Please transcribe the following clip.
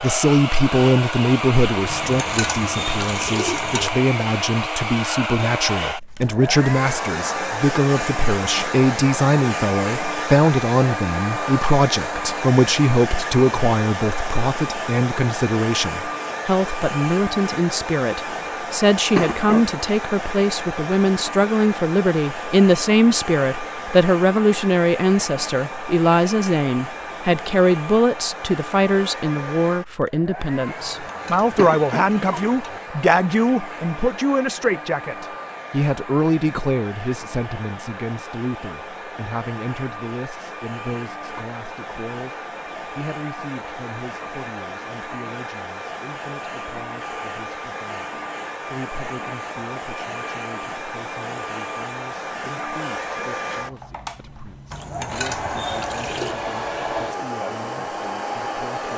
The silly people in the neighborhood were struck with these appearances, which they imagined to be supernatural, and Richard Masters, vicar of the parish, a designing fellow, founded on them a project from which he hoped to acquire both profit and consideration. Health but militant in spirit, said she had come to take her place with the women struggling for liberty in the same spirit that her revolutionary ancestor, Eliza Zane, had carried bullets to the fighters in the War for Independence. Mouth, or I will handcuff you, gag you, and put you in a straitjacket. He had early declared his sentiments against Luther, and having entered the lists in those scholastic quarrels, he had received from his courtiers and theologians infinite applause for his performance. The republican spirit which naturally took place among the reformers increased this jealousy at Prince, and with his resentment against the Privy of Rome for his forthright